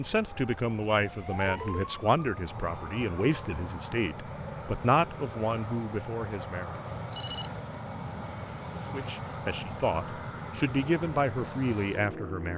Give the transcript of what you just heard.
Consent to become the wife of the man who had squandered his property and wasted his estate, but not of one who, before his marriage, which, as she thought, should be given by her freely after her marriage.